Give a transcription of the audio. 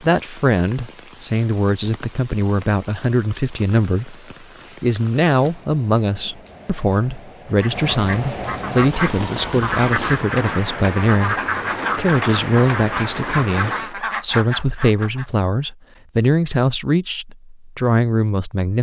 That friend, saying the words as if the company were about 150 in number, is now among us. Performed, register signed, Lady Tippins escorted out of sacred edifice by Veneering, carriages rolling back to Sticonia, servants with favours and flowers, Veneering's house reached, drawing room most magnificent.